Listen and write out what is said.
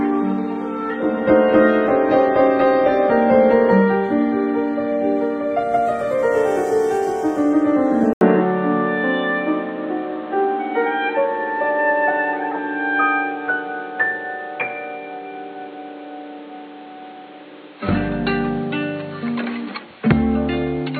(no speech)